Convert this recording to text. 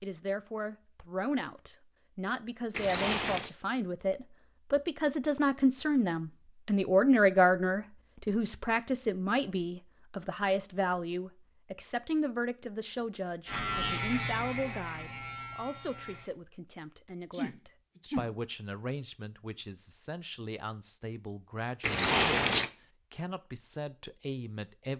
It is therefore thrown out, not because they have any fault to find with it, but because it does not concern them, and the ordinary gardener, to whose practice it might be of the highest value, accepting the verdict of the show judge as the infallible guide, also treats it with contempt and neglect. By which an arrangement which is essentially unstable gradually cannot be said to aim at